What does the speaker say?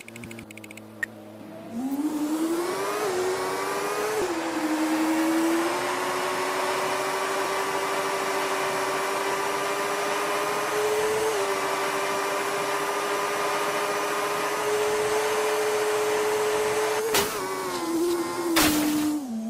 (no speech)